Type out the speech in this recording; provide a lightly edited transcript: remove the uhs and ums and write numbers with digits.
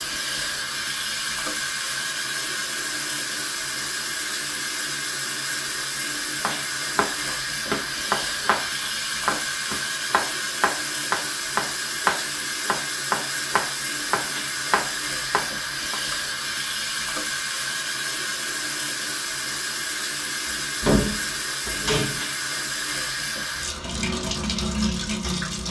(no speech)